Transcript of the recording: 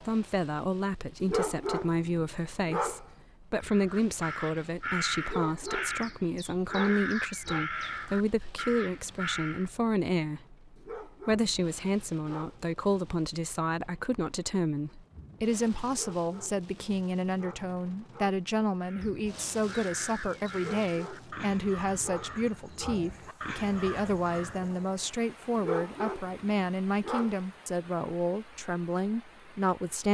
thumb feather or lappet intercepted my view of her face, but from the glimpse I caught of it as she passed, it struck me as uncommonly interesting, though with a peculiar expression and foreign air. Whether she was handsome or not, though called upon to decide, I could not determine. "It is impossible," said the king in an undertone, "that a gentleman who eats so good a supper every day, and who has such beautiful teeth, can be otherwise than the most straightforward, upright man in my kingdom," said Raoul, trembling, notwithstanding